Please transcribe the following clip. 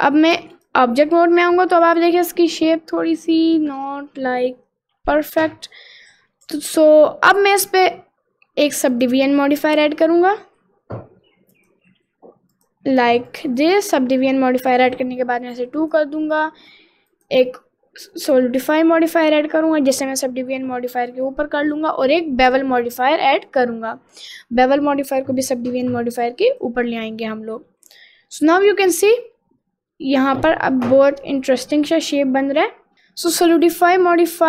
अब मैं object mode में आऊँगा तो अब आप देखिए इसकी शेप थोड़ी सी नॉट लाइक परफेक्ट। तो सो अब मैं इस पर एक सब डिवीजन मॉडिफायर ऐड करूँगा like this. Sub division modifier add करने के बाद मैं इसे 2 कर दूँगा। एक सॉलिडिफाई मॉडिफायर ऐड करूँगा जिससे मैं सब डिवीजन मॉडिफायर के ऊपर कर लूँगा, और एक बेवल मॉडिफायर ऐड करूँगा। बेवल मॉडिफायर को भी सब डिवीजन मॉडिफायर के ऊपर ले आएंगे हम लोग। So now you can see यहाँ पर अब बहुत इंटरेस्टिंग सा शेप बन रहा है। सो सॉलिडिफाई मॉडिफायर